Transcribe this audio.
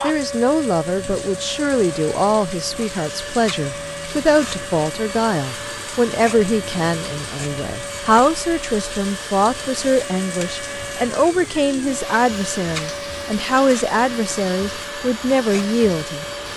There is no lover but would surely do all his sweetheart's pleasure, without default or guile, whenever he can in any way. How Sir Tristram fought for Sir Anguish, and overcame his adversary, and how his adversary would never yield him.